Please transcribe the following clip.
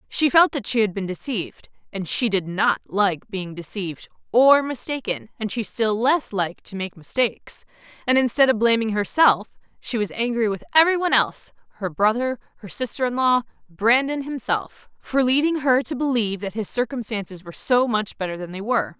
She felt that she had been deceived, and she did not like being deceived or mistaken, and she still less liked to make mistakes. And instead of blaming herself, she was angry with everyone else, her brother, her sister-in-law, Brandon himself, for leading her to believe that his circumstances were so much better than they were.